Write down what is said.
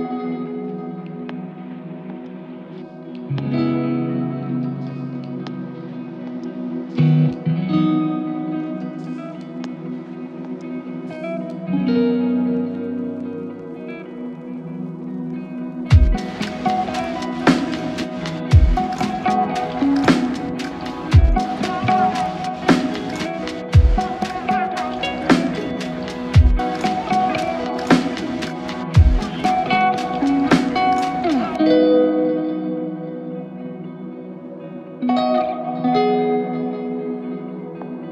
(no speech)